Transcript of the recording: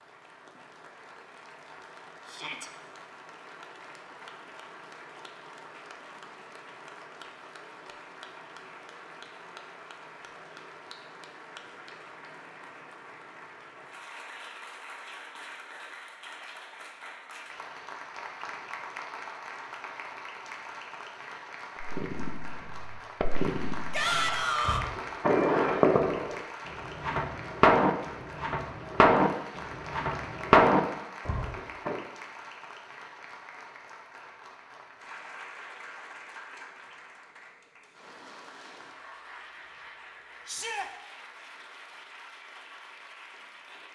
Set. Shit!